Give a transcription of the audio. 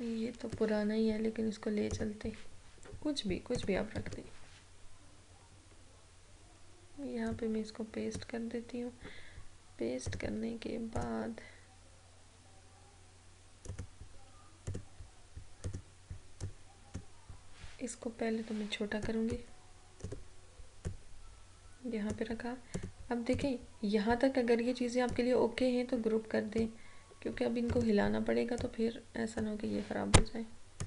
ये तो पुराना ही है, लेकिन इसको ले चलते, कुछ भी आप रख दें। यहाँ पे मैं इसको पेस्ट कर देती हूँ। पेस्ट करने के बाद इसको पहले तो मैं छोटा करूँगी, यहाँ पे रखा। अब देखें यहाँ तक अगर ये चीज़ें आपके लिए ओके हैं तो ग्रुप कर दें, क्योंकि अब इनको हिलाना पड़ेगा, तो फिर ऐसा ना हो कि ये ख़राब हो जाए।